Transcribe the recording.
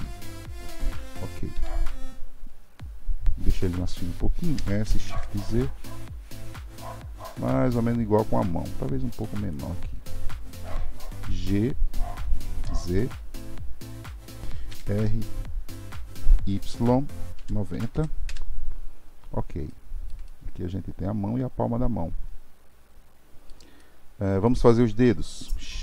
Ok. Deixa ele mais fino um pouquinho. S, Shift Z. Mais ou menos igual com a mão. Talvez um pouco menor aqui. G, Z, R, Y, 90. Ok. Aqui a gente tem a mão e a palma da mão. Vamos fazer os dedos.